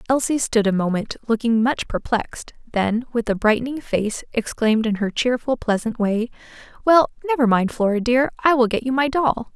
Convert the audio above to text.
Elsie stood a moment, looking much perplexed, then, with a brightening face, exclaimed in her cheerful, pleasant way, "Well, never mind, Flora dear, I will get you my doll."